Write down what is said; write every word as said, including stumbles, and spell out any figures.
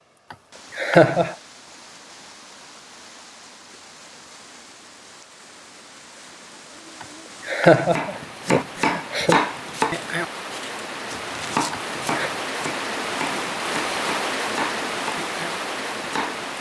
(no speech)